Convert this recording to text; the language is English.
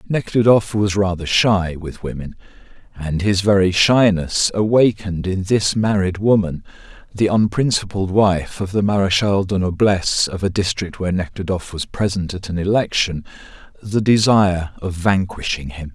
Nekhludov was rather shy with women, and his very shyness awakened in this married woman, the unprincipled wife of the Maréchal de Noblesse of a district where Nekhludov was present at an election, the desire of vanquishing him.